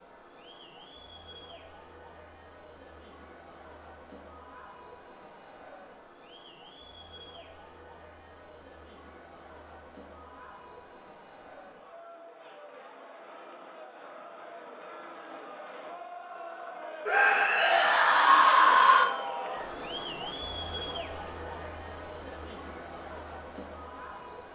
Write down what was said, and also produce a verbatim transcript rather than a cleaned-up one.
(no speech)